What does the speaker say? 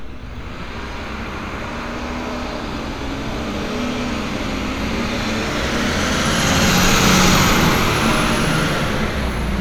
(no speech)